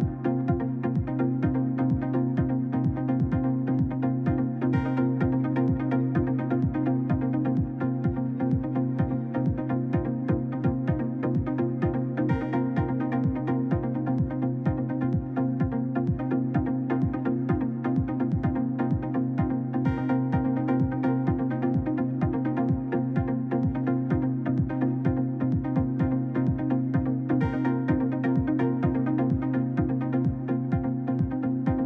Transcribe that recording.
(no speech)